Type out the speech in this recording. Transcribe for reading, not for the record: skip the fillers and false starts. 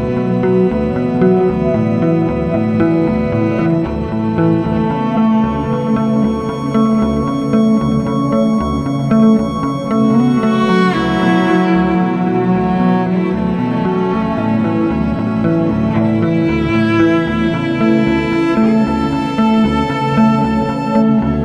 (no speech)